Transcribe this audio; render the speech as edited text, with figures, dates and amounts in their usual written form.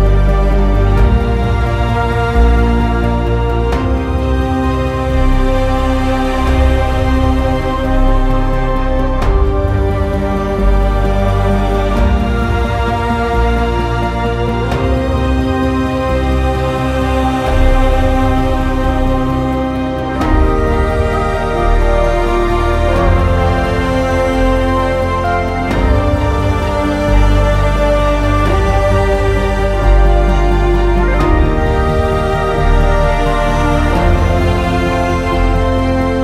(no speech)